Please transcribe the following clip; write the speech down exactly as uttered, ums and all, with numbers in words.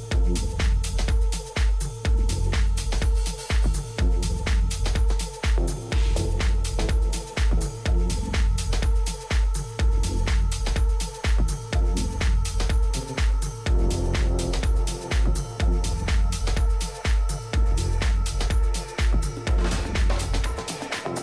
(no speech)